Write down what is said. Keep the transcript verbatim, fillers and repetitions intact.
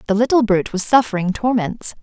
The little brute was suffering torments.